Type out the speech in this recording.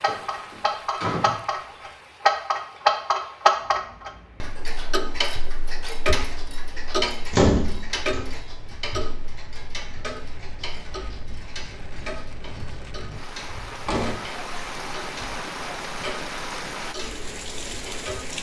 (no speech)